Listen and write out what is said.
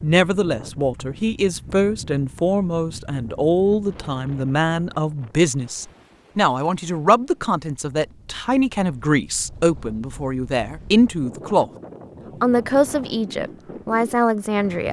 Nevertheless, Walter, he is first and foremost and all the time the man of business. Now, I want you to rub the contents of that tiny can of grease, open before you there, into the cloth. On the coast of Egypt lies Alexandria,